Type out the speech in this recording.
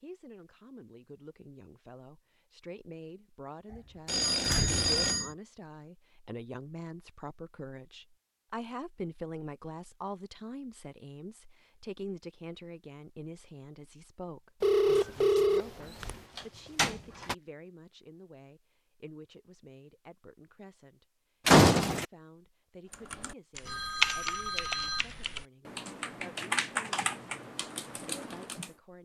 He's an uncommonly good-looking young fellow, straight-made, broad in the chest, a good, honest eye, and a young man's proper courage. "I have been filling my glass all the time," said Ames, taking the decanter again in his hand as he spoke. But she made the tea very much in the way in which it was made at Burton Crescent. He found that he could eat his egg, at any rate on the second morning, without any